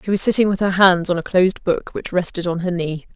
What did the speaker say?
who was sitting with her hands on a closed book which rested on her knee.